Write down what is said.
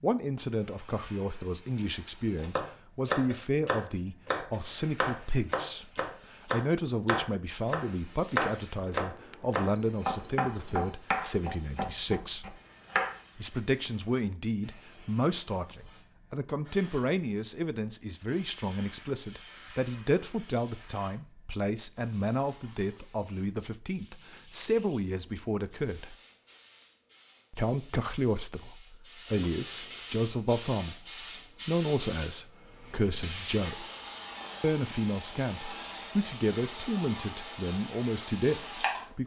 One incident of Cagliostro's English experience was the affair of the Arsenical Pigs, a notice of which may be found in the Public Advertiser of London of September the 3rd, 1786. His predictions were indeed most startling, and the contemporaneous evidence is very strong and explicit that he did foretell the time, place and manner of the death of Louis XV several years before it occurred. Count Cagliostro, alias Joseph Balsamo, known also as Cursed Joe, and a female scamp, who together tormented them almost to death.